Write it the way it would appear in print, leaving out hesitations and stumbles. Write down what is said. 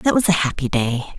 That was a happy day.